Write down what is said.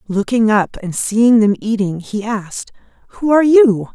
Looking up and seeing them eating, he asked, "Who are you?"